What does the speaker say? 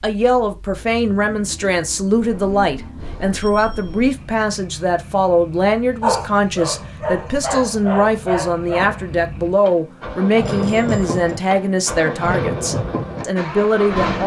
A yell of profane remonstrance saluted the light, and throughout the brief passage that followed, Lanyard was conscious that pistols and rifles on the afterdeck below were making him and his antagonist their targets, an ability that